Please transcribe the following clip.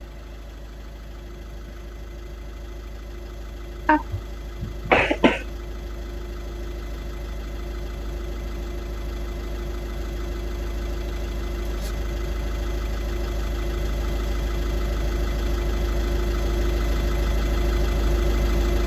(no speech)